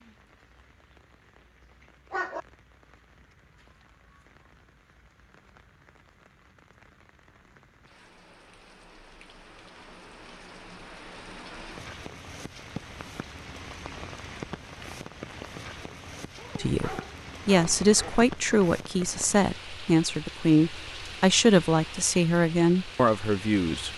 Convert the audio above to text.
To you. Yes, it is quite true what Kisa said, answered the Queen. I should have liked to see her again. More of her views